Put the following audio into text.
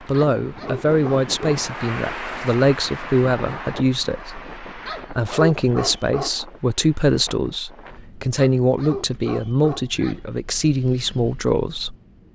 Below, a very wide space had been left for the legs of whoever had used it, and flanking this space were 2 pedestals containing what looked to be a multitude of exceedingly small drawers.